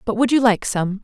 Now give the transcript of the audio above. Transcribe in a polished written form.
But would you like some?